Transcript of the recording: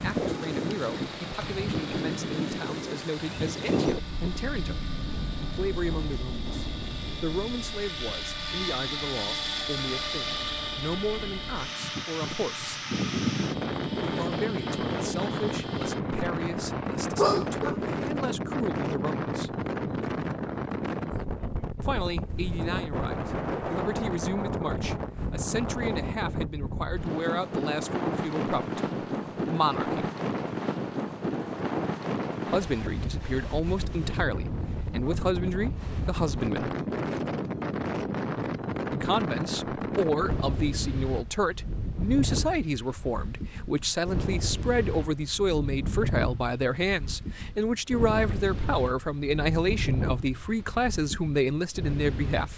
After the reign of Nero, depopulation commenced in towns as noted as Antium and Tarentum. Slavery among the Romans. The Roman slave was, in the eyes of the law, only a thing, no more than an ox or a horse. The barbarians were less selfish, less imperious, less discriminatory, and less cruel than the Romans. Finally, AD 9 arrived. Liberty resumed its march. A century and a half had been required to wear out the last form of feudal property: monarchy. Husbandry disappeared almost entirely, and with husbandry, the husbandman. The convents, or, of the seigneurial turret, new societies were formed, which silently spread over the soil made fertile by their hands, and which derived their power from the annihilation of the free classes whom they enlisted in their behalf.